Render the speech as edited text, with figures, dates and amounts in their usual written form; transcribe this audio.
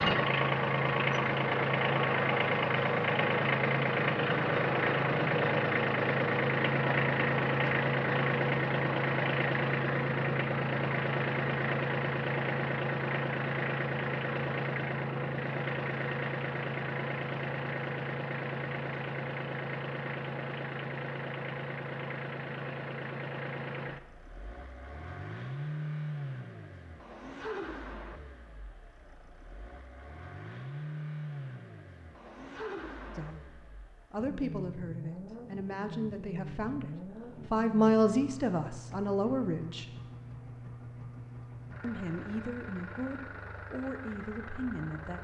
Other people have heard of it and imagine that they have found it 5 miles east of us on a lower ridge. Him either in good or evil opinion of that